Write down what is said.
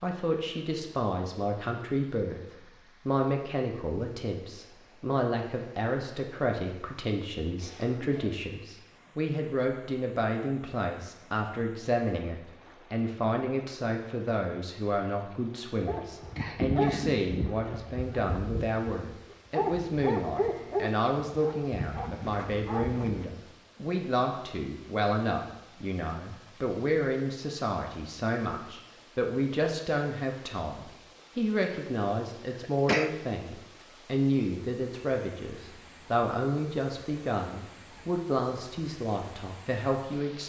I thought she despised my country birth, my mechanical attempts, my lack of aristocratic pretensions and traditions. We had roped in a bathing place after examining it, and finding it safe for those who are not good swimmers, and you see what has been done with our work. It was moonlight, and I was looking out at my bedroom window. We'd like to, well enough, you know, but we're in society so much that we just don't have time. He recognised its mortal fang, and knew that its ravages, though only just begun, would last his lifetime. To help you